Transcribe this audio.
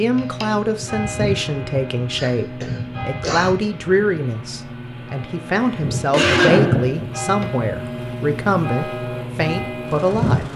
dim cloud of sensation taking shape, a cloudy dreariness, and he found himself vaguely somewhere, recumbent, faint but alive.